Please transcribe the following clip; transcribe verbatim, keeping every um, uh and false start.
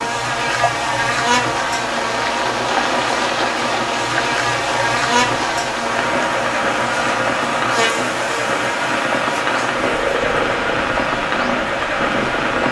(no speech)